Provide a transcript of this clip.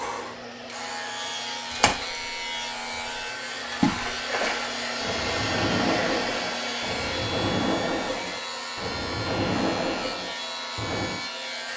(no speech)